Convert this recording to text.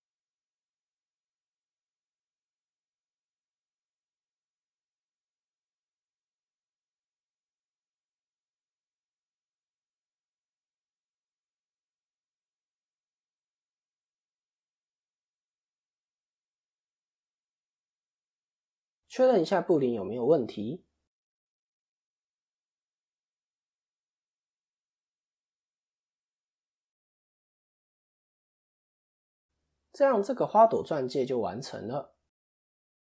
确认一下布林有没有问题。这样这个花朵钻戒就完成了。